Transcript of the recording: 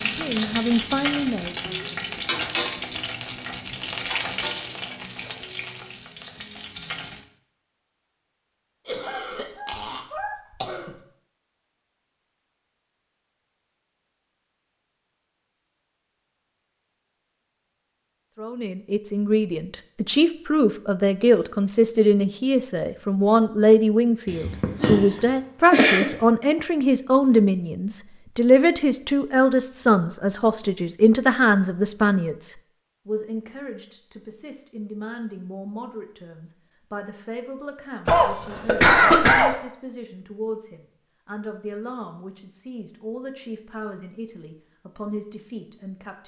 Having finally made them. Thrown in its ingredient. The chief proof of their guilt consisted in a hearsay from one Lady Wingfield, who was dead. Francis, on entering his own dominions, delivered his 2 eldest sons as hostages into the hands of the Spaniards, was encouraged to persist in demanding more moderate terms by the favourable account which he heard of his disposition towards him, and of the alarm which had seized all the chief powers in Italy upon his defeat and captivity.